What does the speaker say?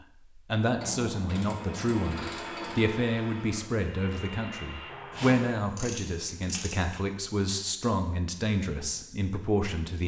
And that's certainly not the true one. The affair would be spread over the country, where now prejudice against the Catholics was strong and dangerous in proportion to the